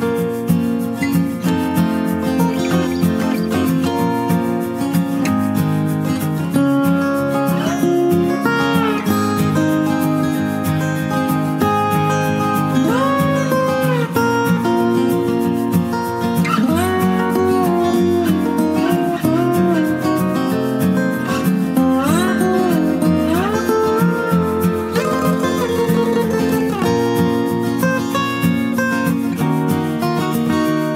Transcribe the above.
(no speech)